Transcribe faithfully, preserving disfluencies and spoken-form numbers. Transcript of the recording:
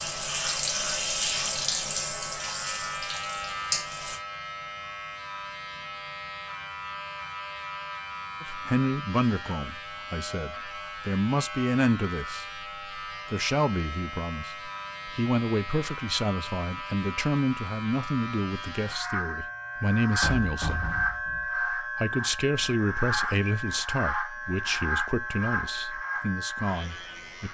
"Henry Bundercombe," I said, "there must be an end to this." "There shall be," he promised. He went away perfectly satisfied and determined to have nothing to do with the guest's theory. My name is Samuelson. I could scarcely repress a little start, which he was quick to notice. In the sky, a